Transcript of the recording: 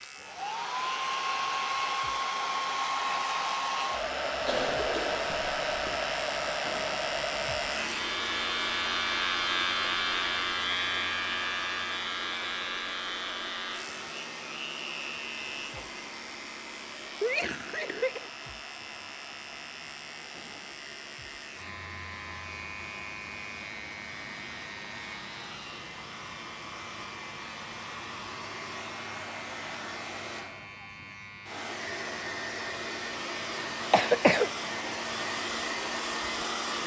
(no speech)